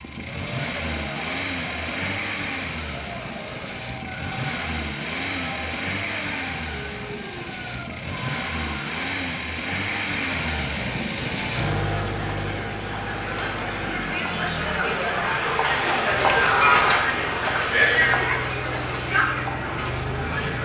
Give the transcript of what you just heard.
(no speech)